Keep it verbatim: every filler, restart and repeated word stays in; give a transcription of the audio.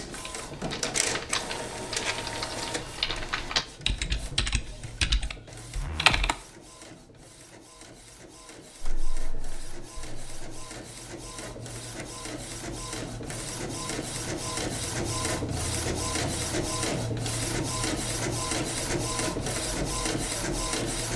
(no speech)